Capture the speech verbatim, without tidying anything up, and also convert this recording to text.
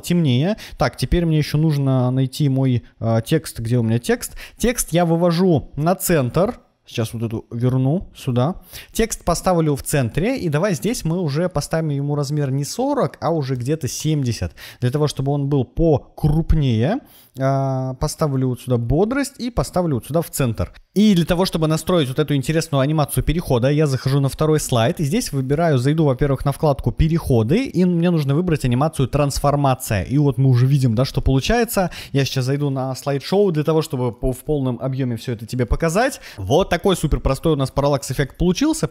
темнее. Так, теперь мне еще нужно найти мой э, текст. Где у меня текст? Текст я вывожу на центр. Сейчас вот эту верну сюда. Текст поставлю в центре. И давай здесь мы уже поставим ему размер не сорок, а уже где-то семьдесят. Для того, чтобы он был покрупнее. Поставлю вот сюда бодрость и поставлю вот сюда в центр. И для того, чтобы настроить вот эту интересную анимацию перехода, я захожу на второй слайд. И здесь выбираю, зайду, во-первых, на вкладку переходы. И мне нужно выбрать анимацию трансформация. И вот мы уже видим, да, что получается. Я сейчас зайду на слайд-шоу для того, чтобы в полном объеме все это тебе показать. Вот такой супер простой у нас параллакс эффект получился.